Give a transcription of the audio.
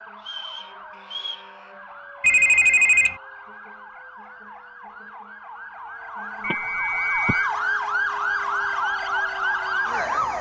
(no speech)